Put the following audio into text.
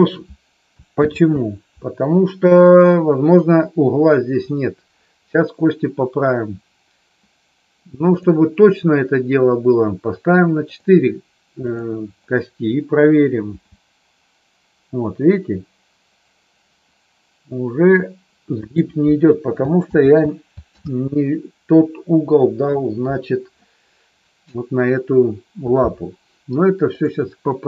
Почему? Потому что, возможно, угла здесь нет. Сейчас кости поправим. Ну, чтобы точно это дело было, поставим на 4 кости и проверим. Вот, видите? Уже сгиб не идет, потому что я не тот угол дал, значит, вот на эту лапу. Но это все сейчас поправим.